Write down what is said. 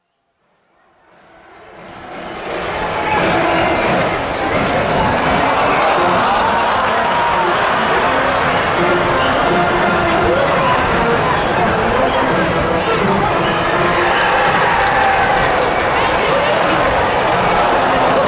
(no speech)